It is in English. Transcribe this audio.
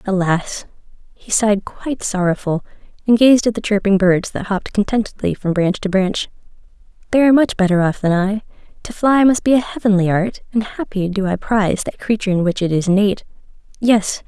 Alas, he sighed quite sorrowful, and gazed at the chirping birds that hopped contentedly from branch to branch. They are much better off than I. To fly must be a heavenly art, and happy do I prize that creature in which it is innate. Yes,